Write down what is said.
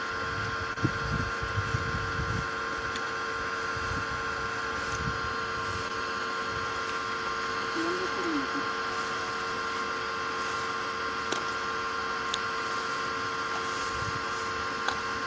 (no speech)